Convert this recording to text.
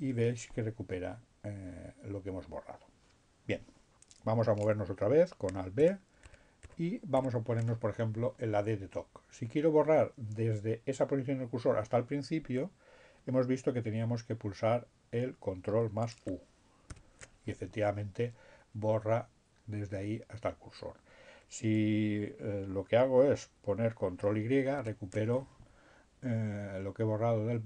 y veis que recupera lo que hemos borrado. Bien, vamos a movernos otra vez con Alt B y vamos a ponernos, por ejemplo, en la D de TOC. Si quiero borrar desde esa posición del cursor hasta el principio, hemos visto que teníamos que pulsar el control más U y efectivamente borra desde ahí hasta el cursor. Si lo que hago es poner control Y, recupero lo que he borrado del